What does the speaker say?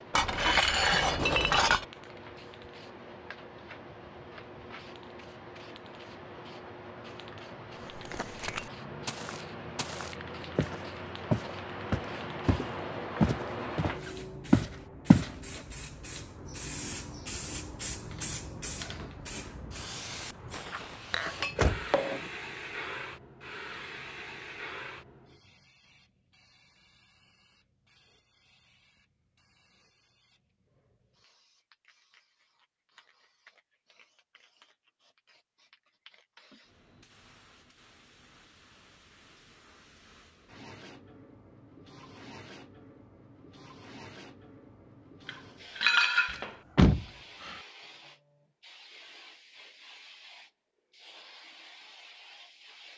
(no speech)